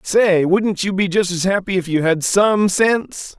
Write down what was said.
Say, wouldn't you be just as happy if you had some sense?